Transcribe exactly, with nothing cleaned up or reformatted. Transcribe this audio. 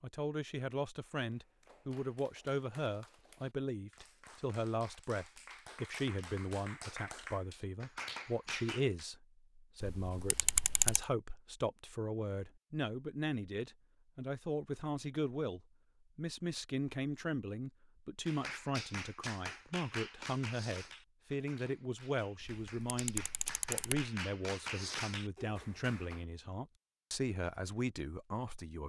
I told her she had lost a friend who would have watched over her, I believed, till her last breath, if she had been the one attacked by the fever. "What she is," said Margaret, as Hope stopped for a word. "No, but Nanny did, and I thought with hearty goodwill. Miss Miskin came trembling, but too much frightened to cry." Margaret hung her head, feeling that it was well she was reminded what reason there was for his coming with doubt and trembling in his heart. "See her as we do after you are